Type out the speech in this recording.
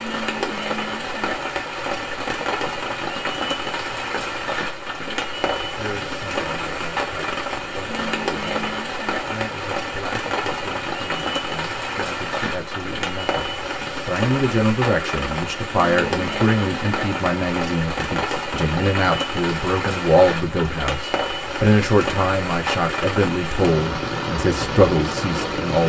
Here's someone with a kite. There is a black before here. As you can see, absolutely nothing. But I knew the general direction in which to fire and accordingly emptied my magazine at the beast, dodging in and out through the broken wall of the goat house. But in a short time my shot evidently told, as his struggles ceased and all